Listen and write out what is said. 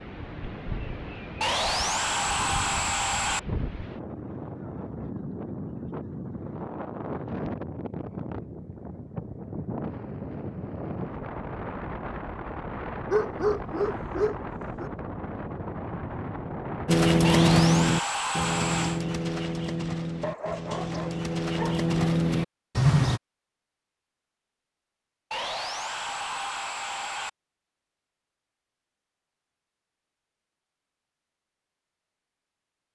(no speech)